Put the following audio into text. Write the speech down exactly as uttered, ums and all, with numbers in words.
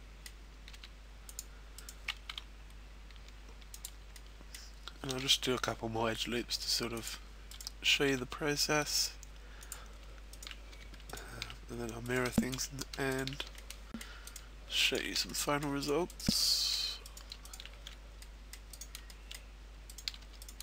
And I'll just do a couple more edge loops to sort of show you the process. And then I'll mirror things in the end, show you some final results.